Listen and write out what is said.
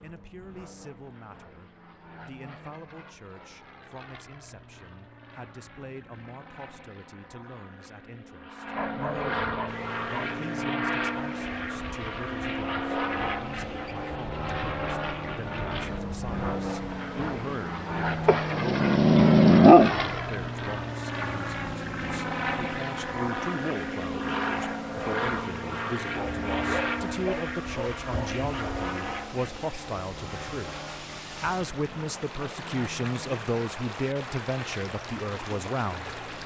In a purely civil matter, the infallible Church, from its inception, had displayed a marked hostility to loans at interest. Moreover, the ecclesiastics' answers to the riddles of life were more easily by far to grasp than the answers of science. "Who heard that Rogan there's rocks in these mountains? We passed through 2 more cloud layers before anything was visible to us." The attitude of the Church on geography was hostile to the truth, as witness the persecutions of those who dared to venture that the earth was round.